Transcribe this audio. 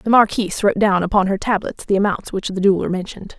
The Marquise wrote down upon her tablets the amounts which the jeweller mentioned.